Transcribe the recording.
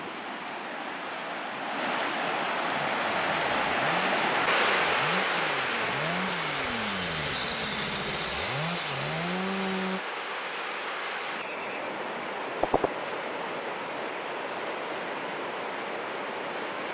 (no speech)